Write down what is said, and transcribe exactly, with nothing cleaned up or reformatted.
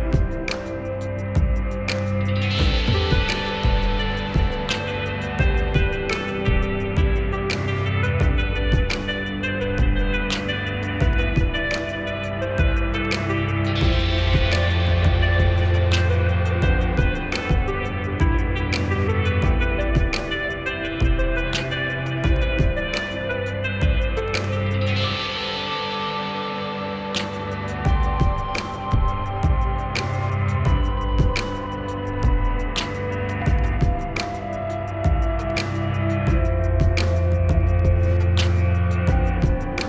(no speech)